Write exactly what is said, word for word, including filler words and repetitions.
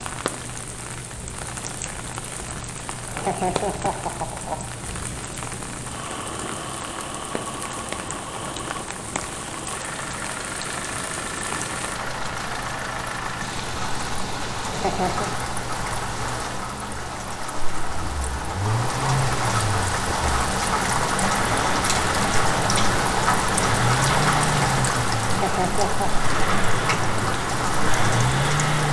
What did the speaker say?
(no speech)